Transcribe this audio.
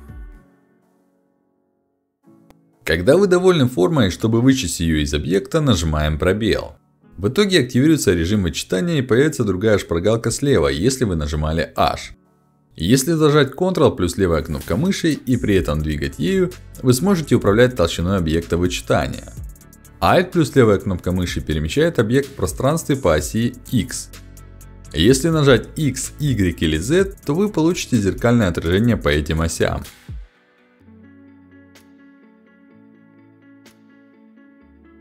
Когда вы довольны формой, чтобы вычесть ее из объекта, нажимаем пробел. В итоге активируется режим вычитания и появится другая шпаргалка слева, если вы нажимали H. Если зажать Ctrl плюс левая кнопка мыши и при этом двигать ею, вы сможете управлять толщиной объекта вычитания. Alt плюс левая кнопка мыши перемещает объект в пространстве по оси X. Если нажать X, Y или Z, то вы получите зеркальное отражение по этим осям.